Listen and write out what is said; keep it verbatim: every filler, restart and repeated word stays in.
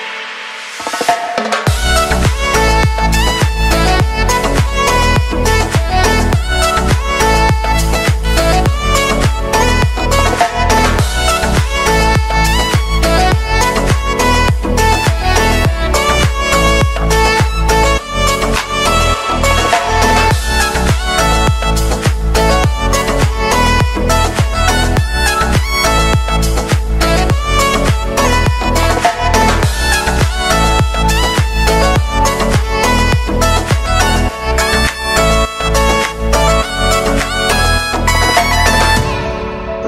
(no speech)